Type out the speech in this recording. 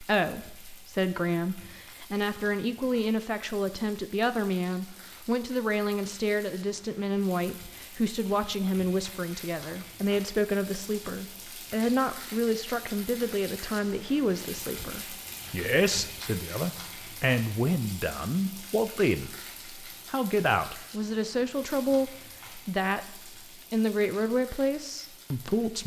"Oh," said Graham, and after an equally ineffectual attempt at the other man, went to the railing and stared at the distant men in white, who stood watching him and whispering together. And they had spoken of the sleeper. It had not really struck him vividly at the time that he was the sleeper. "Yes," said the other. "And when done, what then? How get out?" Was it a social trouble, that, in the great roadway place? "Portsmouth